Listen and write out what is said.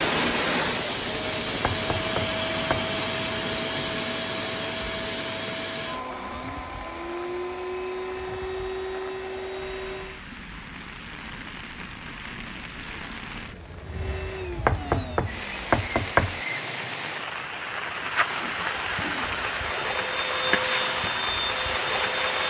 (no speech)